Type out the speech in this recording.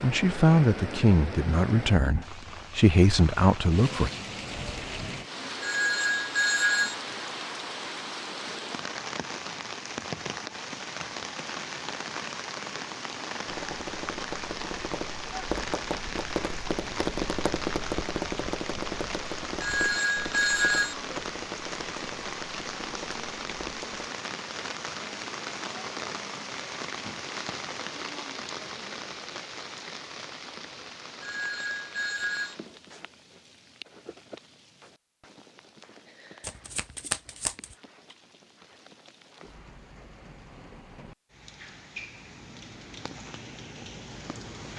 When she found that the king did not return, she hastened out to look for him.